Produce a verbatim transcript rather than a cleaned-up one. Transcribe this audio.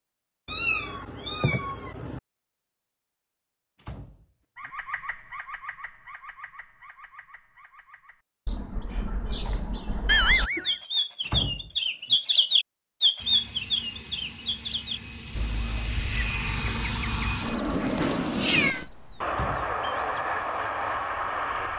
(no speech)